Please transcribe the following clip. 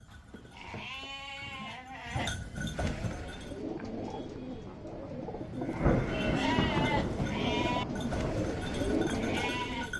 (no speech)